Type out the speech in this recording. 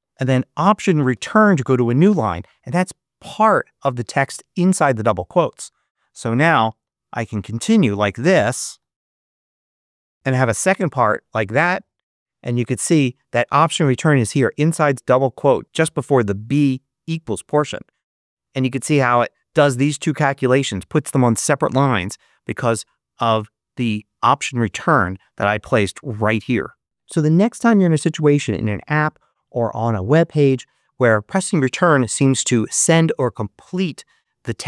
and then Option Return to go to a new line. And that's part of the text inside the double quotes. So now I can continue like this and have a second part like that. And you could see that Option Return is here inside double quote just before the B equals portion. And you can see how it does these two calculations, puts them on separate lines because of the Option Return that I placed right here. So the next time you're in a situation in an app or on a web page where pressing return seems to send or complete the text